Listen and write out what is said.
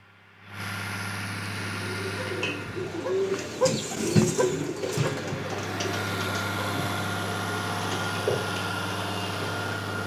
(no speech)